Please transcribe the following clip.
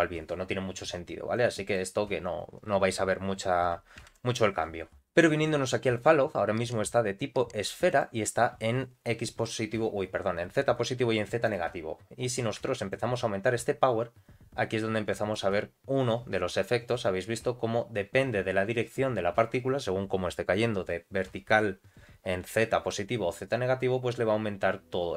al viento, no tiene mucho sentido, ¿vale? Así que esto que no vais a ver mucho el cambio. Pero viniéndonos aquí al Fallout, ahora mismo está de tipo esfera y está en X positivo, en Z positivo y en Z negativo. Y si nosotros empezamos a aumentar este power, aquí es donde empezamos a ver uno de los efectos. Habéis visto cómo depende de la dirección de la partícula, según cómo esté cayendo de vertical en Z positivo o Z negativo, pues le va a aumentar todo